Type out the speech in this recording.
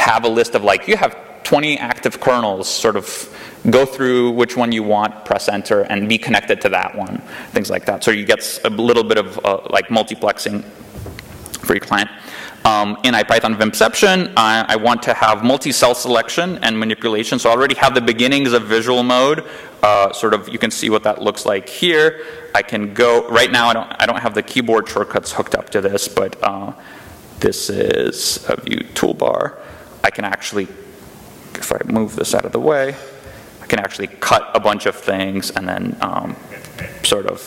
have a list of like, you have 20 active kernels, sort of go through which one you want, press enter, and be connected to that one, things like that. So you get a little bit of like multiplexing for your client. In IPython Vimception, I want to have multi-cell selection and manipulation. So I already have the beginnings of visual mode. Sort of, you can see what that looks like here. I can go, right now I don't have the keyboard shortcuts hooked up to this, but this is a view toolbar. I can actually, if I move this out of the way, I can actually cut a bunch of things and then sort of